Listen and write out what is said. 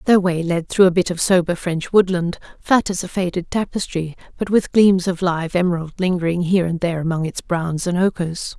Their way led through a bit of sober French woodland, flat as a faded tapestry, but with gleams of live emerald lingering here and there among its browns and ochres.